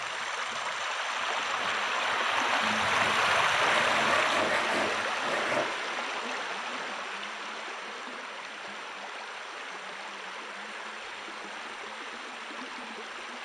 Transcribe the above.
(no speech)